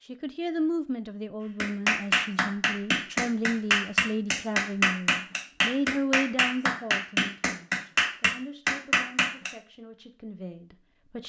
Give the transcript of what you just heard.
She could hear the movement of the old woman as she tremblingly, as Lady Clavering made her way down the hall to meet her. They understood the warmth of affection which it conveyed, but